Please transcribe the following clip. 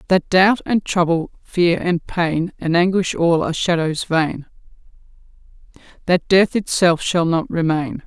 That doubt and trouble, fear and pain, and anguish all are shadows vain. That death itself shall not remain.